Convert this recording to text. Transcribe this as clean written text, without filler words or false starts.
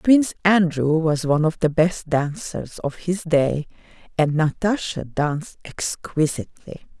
Prince Andrew was one of the best dancers of his day, and Natasha danced exquisitely.